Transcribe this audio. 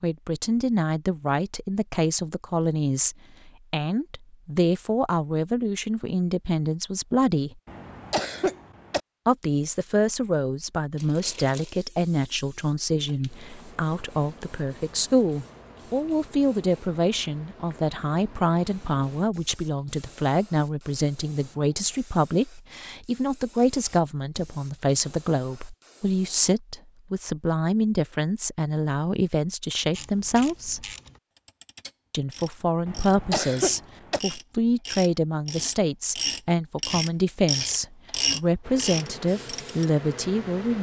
Great Britain denied the right in the case of the colonies, and therefore our revolution for independence was bloody. Of these, the first arose by the most delicate and natural transition out of the perfect school. All will feel the deprivation of that high pride and power which belonged to the flag now representing the greatest republic, if not the greatest government upon the face of the globe. Will you sit with sublime indifference and allow events to shape themselves? For foreign purposes, for free trade among the states, and for common defense, representative liberty will remain